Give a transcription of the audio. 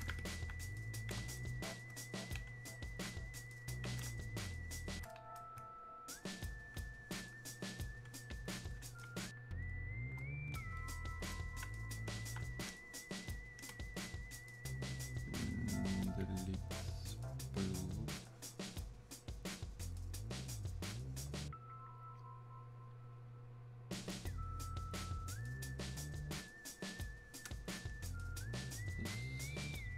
(no speech)